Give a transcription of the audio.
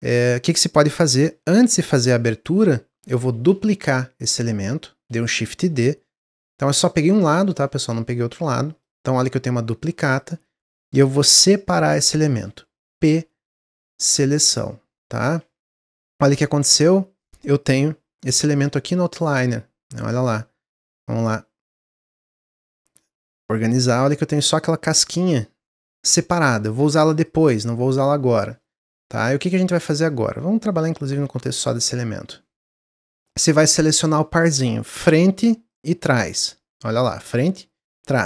O que se pode fazer? Antes de fazer a abertura, eu vou duplicar esse elemento, dei um Shift D. Então eu só peguei um lado, tá, pessoal? Não peguei outro lado. Então olha que eu tenho uma duplicata e eu vou separar esse elemento. P, seleção, tá? Olha o que aconteceu. Eu tenho esse elemento aqui no Outliner. Olha lá. Vamos lá. Organizar. Olha que eu tenho só aquela casquinha separada. Eu vou usá-la depois, não vou usá-la agora. Tá? E o que a gente vai fazer agora? Vamos trabalhar inclusive no contexto só desse elemento. Você vai selecionar o parzinho, frente e trás. Olha lá, frente, trás.